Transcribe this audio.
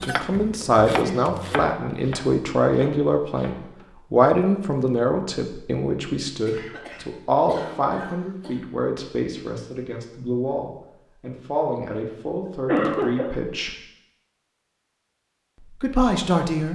incumbent side was now flattened into a triangular plane, widening from the narrow tip in which we stood to all of 500 feet where its base rested against the blue wall, and falling at a full 30-degree pitch. "Goodbye, Star dear,"